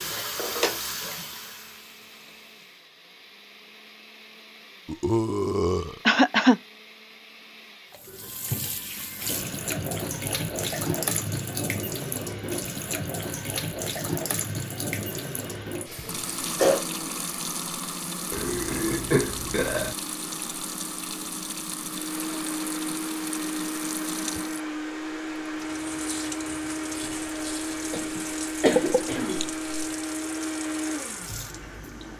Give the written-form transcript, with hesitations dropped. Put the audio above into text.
(no speech)